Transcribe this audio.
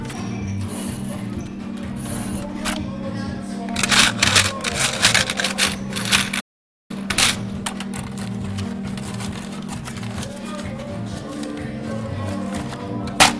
(no speech)